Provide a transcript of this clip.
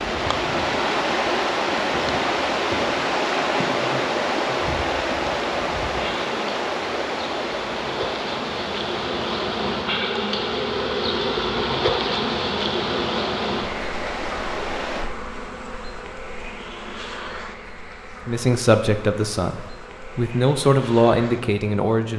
Missing subject of the sun, with no sort of law indicating an origin